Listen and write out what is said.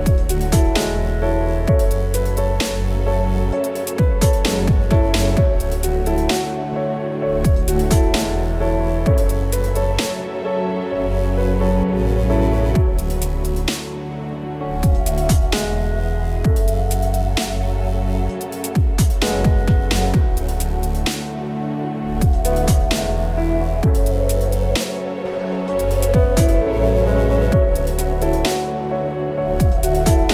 (no speech)